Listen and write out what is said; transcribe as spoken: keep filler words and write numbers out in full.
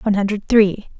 one hundred three.